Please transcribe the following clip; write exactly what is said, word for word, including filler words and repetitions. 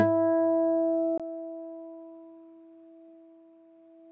(no speech)